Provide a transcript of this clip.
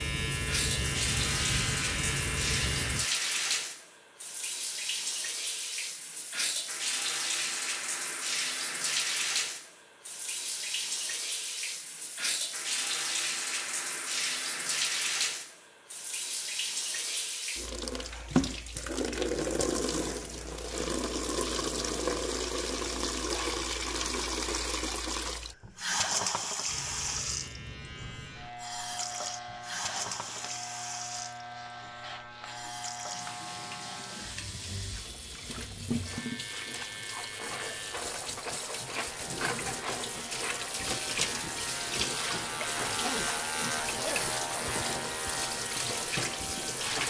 (no speech)